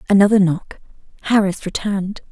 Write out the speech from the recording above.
Another knock. Harris returned.